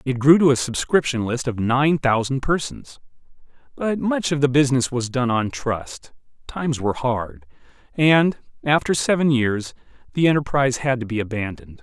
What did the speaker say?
It grew to a subscription list of 9,000 persons. But much of the business was done on trust. Times were hard, and after 7 years, the enterprise had to be abandoned.